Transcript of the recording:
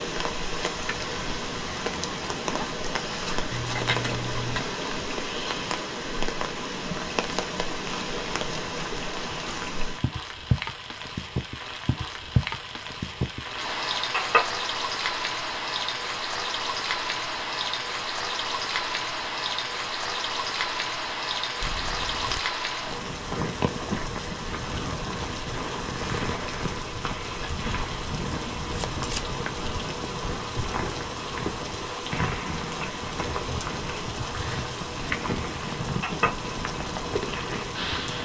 (no speech)